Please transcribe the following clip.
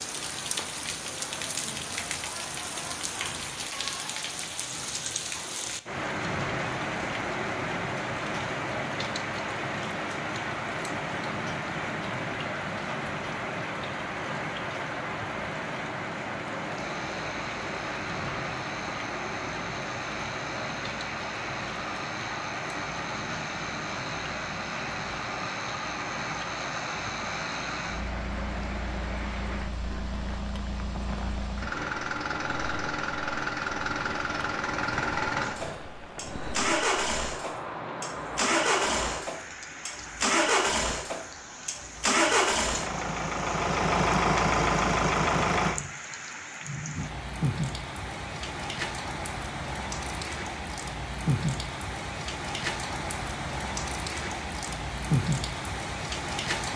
Mm-hmm.